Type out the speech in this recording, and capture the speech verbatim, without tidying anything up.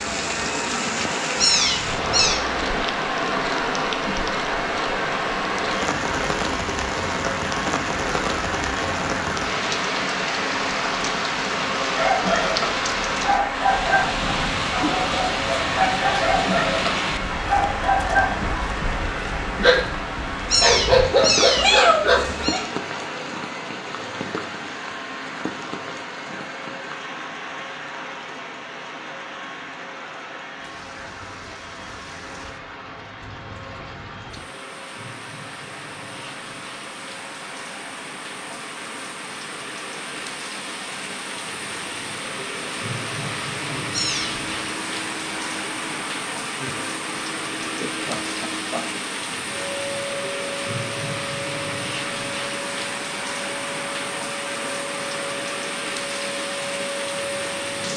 (no speech)